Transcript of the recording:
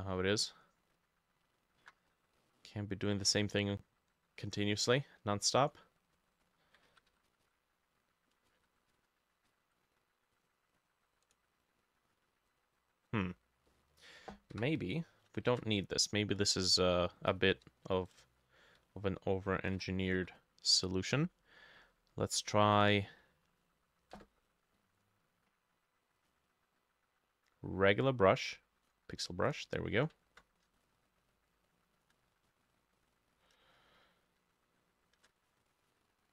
how it is. Can't be doing the same thing continuously, non-stop. Maybe we don't need this. Maybe this is a bit of an over-engineered solution. Let's try regular brush, pixel brush. There we go.